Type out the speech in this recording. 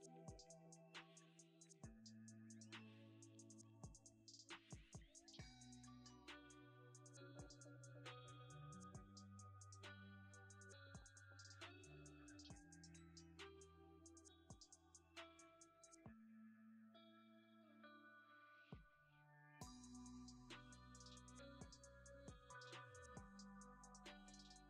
(no speech)